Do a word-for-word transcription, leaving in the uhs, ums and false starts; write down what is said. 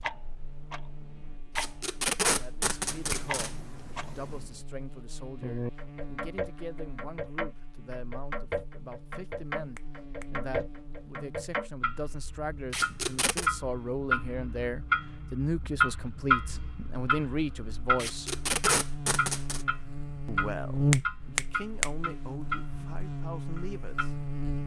That is really cool. It doubles the strength of the soldier. And getting together in one group to the amount of about fifty men, and that, with the exception of a dozen stragglers whom we still saw rolling here and there, the nucleus was complete and within reach of his voice. Well, the king only owed you five thousand livres.